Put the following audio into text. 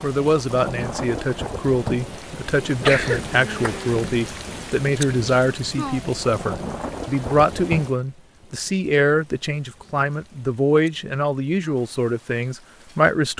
For there was about Nancy a touch of cruelty, a touch of definite, actual cruelty, that made her desire to see people suffer. To be brought to England, the sea air, the change of climate, the voyage, and all the usual sort of things might restore